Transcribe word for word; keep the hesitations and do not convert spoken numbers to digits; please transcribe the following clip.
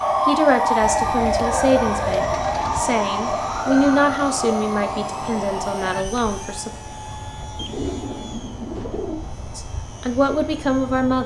He directed us to put into a savings bank, saying, we knew not how soon we might be dependent on that alone for support, and what would become of our mother.